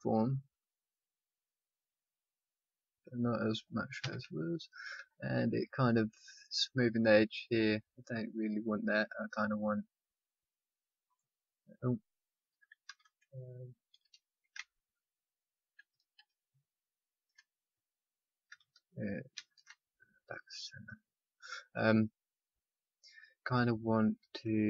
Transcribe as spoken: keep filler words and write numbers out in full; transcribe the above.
form, not as much as was, and it kind of smoothing the edge here. I don't really want that. I kind of want oh, um, yeah, back to center. Um, kind of want to